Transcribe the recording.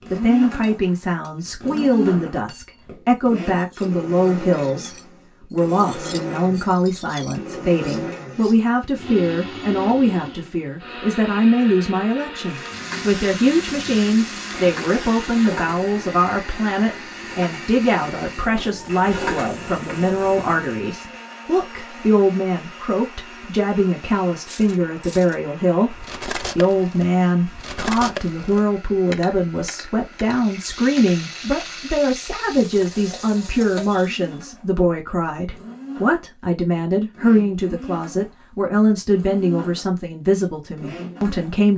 The thin piping sound squealed in the dusk, echoed back from the low hills. We're lost in melancholy silence, fading. What we have to fear, and all we have to fear, is that I may lose my election. With their huge machines, they rip open the bowels of our planet and dig out our precious lifeblood from the mineral arteries. Look, the old man croaked, jabbing a calloused finger at the burial hill. The old man, caught in the whirlpool of Eben, was swept down, screaming. "But they are savages, these unpure Martians!" the boy cried. "What?" I demanded, hurrying to the closet, where Ellen stood bending over something invisible to me, and came